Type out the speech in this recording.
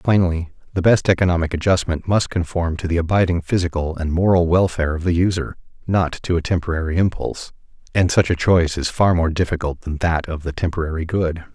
Finally, the best economic adjustment must conform to the abiding physical and moral welfare of the user, not to a temporary impulse. And such a choice is far more difficult than that of the temporary good.